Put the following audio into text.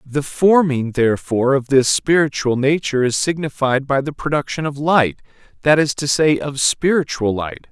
The forming, therefore, of this spiritual nature is signified by the production of light, that is to say, of spiritual light.